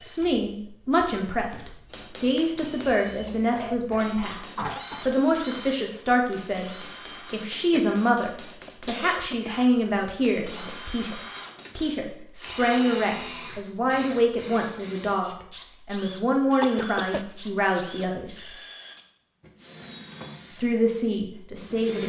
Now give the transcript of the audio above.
Smee, much impressed, gazed at the bird as the nest was borne past, but the more suspicious Starkey said, "If she's a mother, perhaps she's hanging about here as Peter." Peter sprang erect, as wide awake at once as a dog, and with one warning cry he roused the others. Through the sea, to say that